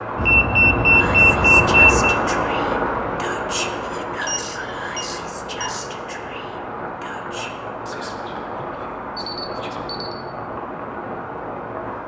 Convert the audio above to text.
Life is just a dream, don't you? You know your life is just a dream, don't you?